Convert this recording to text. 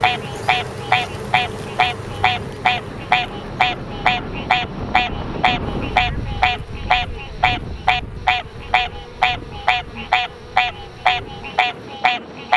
(no speech)